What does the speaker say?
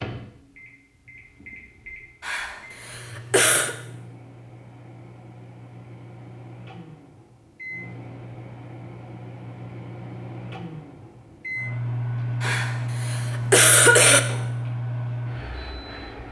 (no speech)